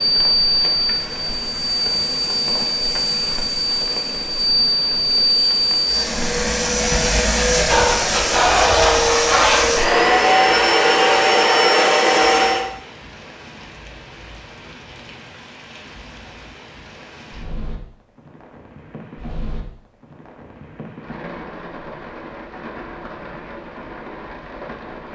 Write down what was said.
(no speech)